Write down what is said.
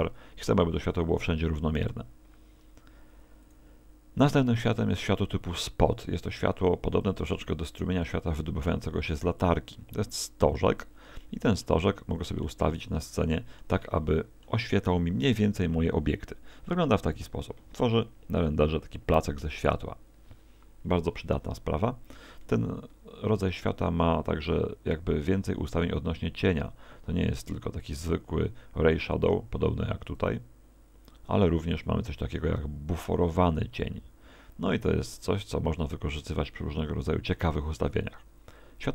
Chcemy, aby to światło było wszędzie równomierne. Następnym światłem jest światło typu spot. Jest to światło podobne troszeczkę do strumienia światła wydobywającego się z latarki. To jest stożek i ten stożek mogę sobie ustawić na scenie tak, aby oświetlał mi mniej więcej moje obiekty. Wygląda w taki sposób. Tworzy na renderze taki placek ze światła. Bardzo przydatna sprawa. Ten rodzaj światła ma także jakby więcej ustawień odnośnie cienia. To nie jest tylko taki zwykły ray shadow, podobny jak tutaj, ale również mamy coś takiego jak buforowany cień. No i to jest coś, co można wykorzystywać przy różnego rodzaju ciekawych ustawieniach.